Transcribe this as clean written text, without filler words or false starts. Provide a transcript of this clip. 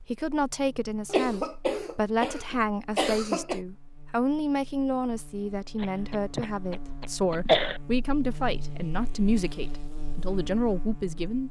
He could not take it in his hand, but let it hang as daisies do, only making Lorna see that he meant her to have it. Sore, we come to fight and not to musicate. Until the general whoop is given,